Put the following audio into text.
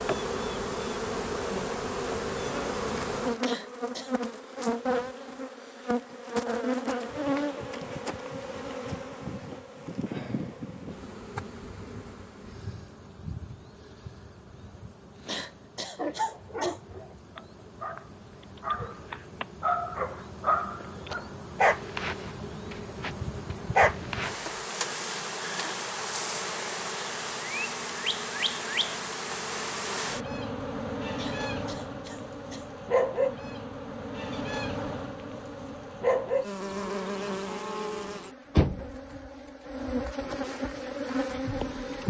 (no speech)